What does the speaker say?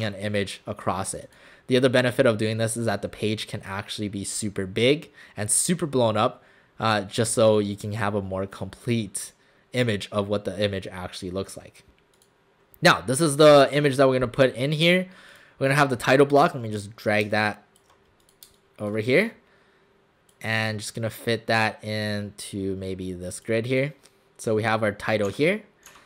an image across it. The other benefit of doing this is that the page can actually be super big and super blown up, just so you can have a more complete image of what the image actually looks like. Now, this is the image that we're going to put in here. We're going to have the title block. Let me just drag that over here. And just going to fit that into maybe this grid here. So we have our title here.